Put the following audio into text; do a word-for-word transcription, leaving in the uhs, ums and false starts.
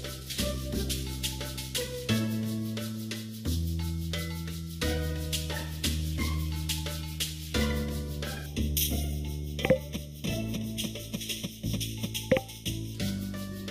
(no speech)